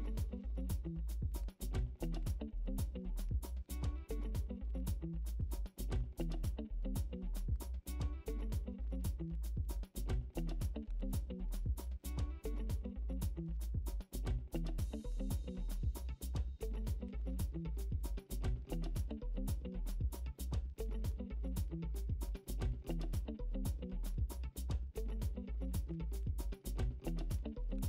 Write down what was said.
(no speech)